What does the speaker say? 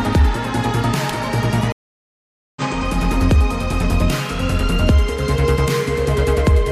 (no speech)